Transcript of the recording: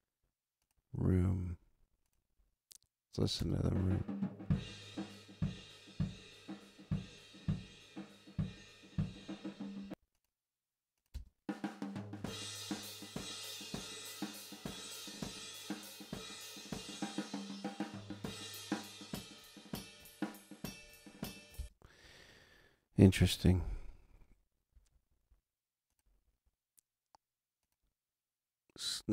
room. Let's listen to the room. Interesting.